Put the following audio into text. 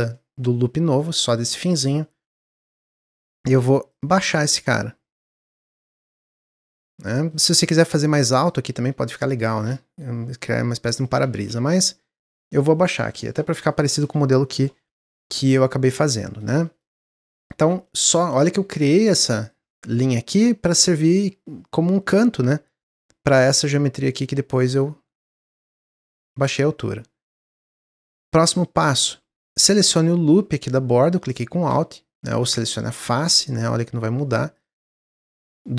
do loop novo, só desse finzinho. E eu vou baixar esse cara. Se você quiser fazer mais alto aqui também pode ficar legal, né? Criar uma espécie de um para-brisa, mas eu vou abaixar aqui, até para ficar parecido com o modelo que eu acabei fazendo, né? Então, olha que eu criei essa linha aqui para servir como um canto, né? Para essa geometria aqui que depois eu baixei a altura. Próximo passo, selecione o loop aqui da borda, eu cliquei com Alt, né? Ou selecione a face, né? Olha que não vai mudar.